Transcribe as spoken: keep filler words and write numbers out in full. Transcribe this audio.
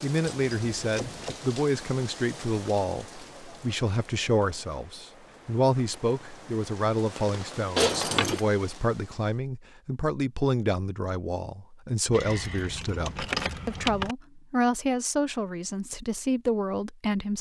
A minute later he said, "The boy is coming straight for the wall. We shall have to show ourselves." And while he spoke, there was a rattle of falling stones, and the boy was partly climbing and partly pulling down the dry wall. And so Elzevir stood up. Of trouble, or else he has social reasons to deceive the world and himself.